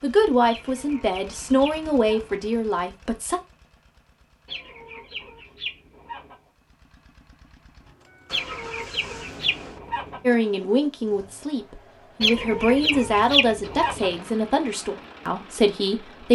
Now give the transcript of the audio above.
The good wife was in bed, snoring away for dear life, but staring and winking with sleep, and with her brains as addled as a duck's eggs in a thunderstorm. "Now," said he,